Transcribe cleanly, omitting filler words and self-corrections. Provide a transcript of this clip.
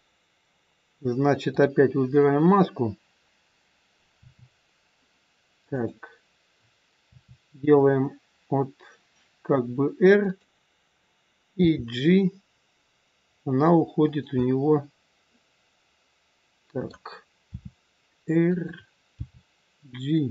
Значит, опять выбираем маску. Так. Делаем от как бы R и G. Она уходит у него. Так. R, G.